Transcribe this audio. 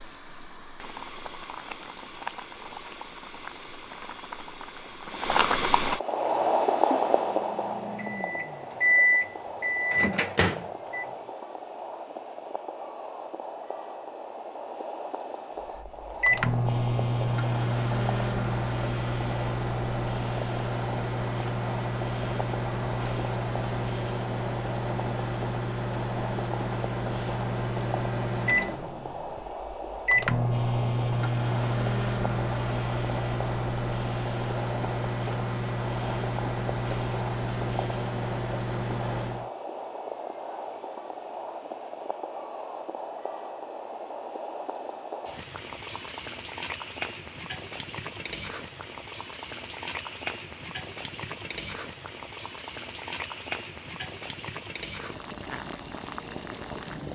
(no speech)